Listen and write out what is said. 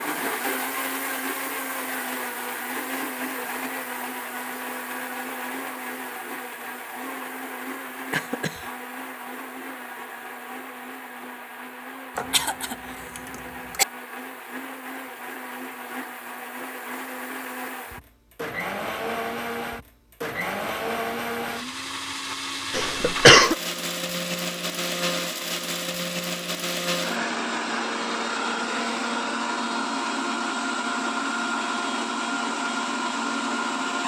(no speech)